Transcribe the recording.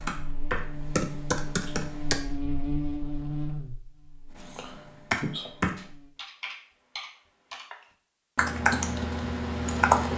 Oops.